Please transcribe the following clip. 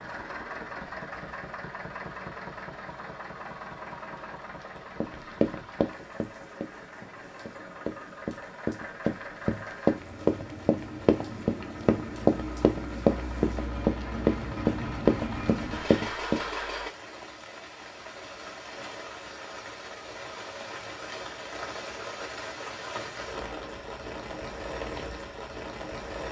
(no speech)